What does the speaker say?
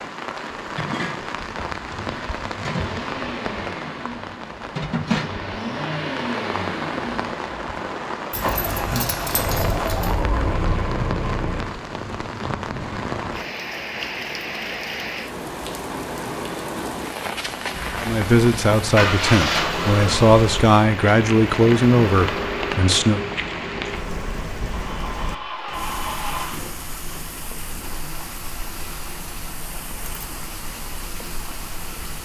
My visits outside the tent, where I saw the sky gradually closing over and snow.